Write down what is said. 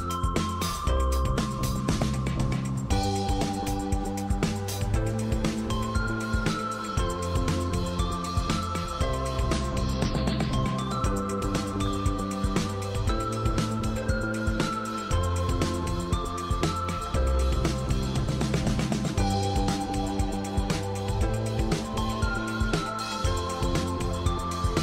(no speech)